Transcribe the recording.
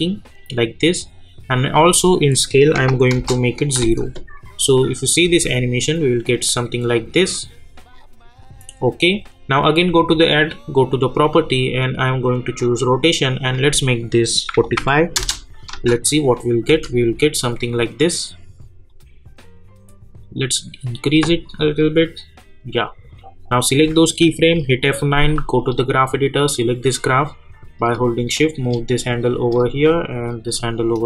like this, and also in scale I am going to make it 0. So if you see this animation, we will get something like this. Okay, now again go to the add, go to the property, and I am going to choose rotation, and let's make this 45. Let's see what we'll get. We will get something like this. Let's increase it a little bit. Yeah, now select those keyframe, hit F9, go to the graph editor, select this graph. By holding shift, move this handle over here and this handle over